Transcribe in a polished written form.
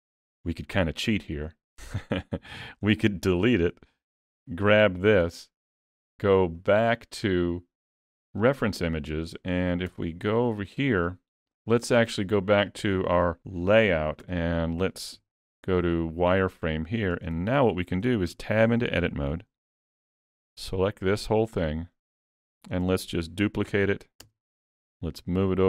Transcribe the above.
we could kind of cheat here. We could delete it, grab this, go back to reference images, and if we go over here, let's actually go back to our layout, and let's go to wireframe here, and now what we can do is tab into edit mode, select this whole thing, and let's just duplicate it. Let's move it over.